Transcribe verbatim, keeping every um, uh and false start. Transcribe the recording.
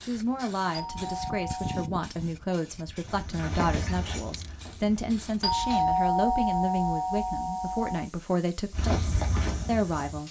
She was more alive to the disgrace which her want of new clothes must reflect on her daughter's nuptials, than to any sense of shame at her eloping and living with Wickham a fortnight before they took place. Their arrival,